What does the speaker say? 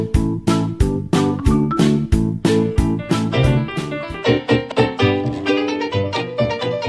(no speech)